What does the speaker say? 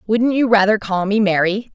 Wouldn't you rather call me Mary?